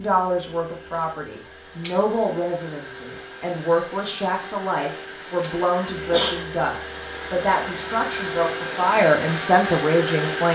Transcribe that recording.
worth of property, noble residences, and worthless shacks alike were blown to drifting dust, but that destruction broke the fire and sent the raging flames